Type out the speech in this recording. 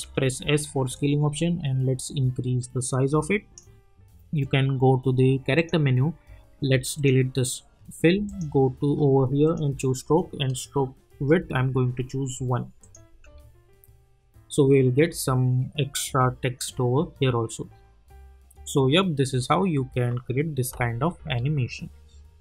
press S for scaling option and let's increase the size of it. You can go to the character menu. Let's delete this fill. Go to over here and choose stroke, and stroke width I'm going to choose 1. So we will get some extra text over here also. So yep, this is how you can create this kind of animation.